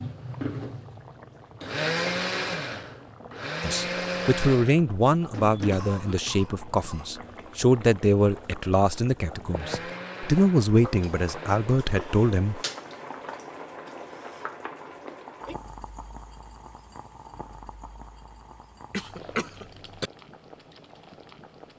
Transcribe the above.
which were arranged one above the other in the shape of coffins, showed that they were at last in the catacombs. Dinner was waiting, but as Albert had told him,